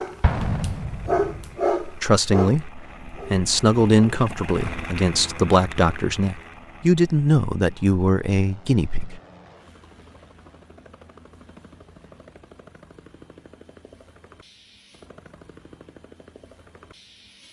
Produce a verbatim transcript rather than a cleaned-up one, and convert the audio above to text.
trustingly, and snuggled in comfortably against the Black Doctor's neck. You didn't know that you were a guinea pig.